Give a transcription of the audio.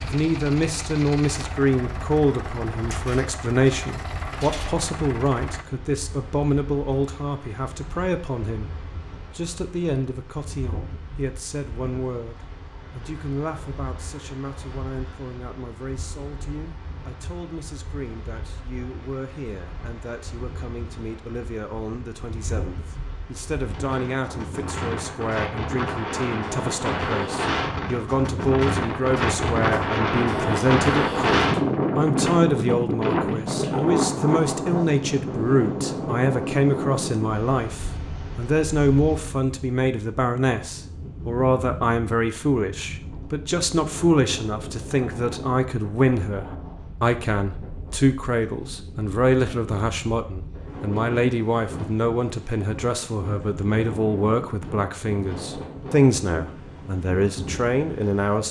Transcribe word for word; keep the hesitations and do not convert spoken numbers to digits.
Neither Mister nor Missus Green called upon him for an explanation. What possible right could this abominable old harpy have to prey upon him? Just at the end of a cotillon, he had said one word. "And you can laugh about such a matter when I am pouring out my very soul to you? I told Missus Green that you were here and that you were coming to meet Olivia on the twenty-seventh. Instead of dining out in Fitzroy Square and drinking tea in Tavistock Place, you have gone to balls in Grosvenor Square and been presented at court. I'm tired of the old Marquis, who is the most ill-natured brute I ever came across in my life. And there's no more fun to be made of the Baroness. Or rather, I am very foolish, but just not foolish enough to think that I could win her. I can. Two cradles, and very little of the hash mutton, and my lady wife with no one to pin her dress for her but the maid-of-all-work with black fingers. Things now, and there is a train in an hour's